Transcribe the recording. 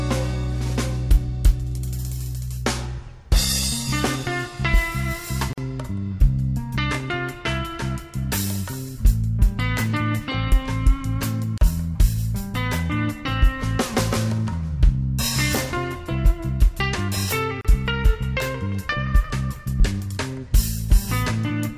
(no speech)